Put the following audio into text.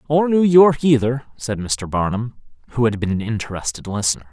"Or New York either," said Mr. Barnum, who had been an interested listener.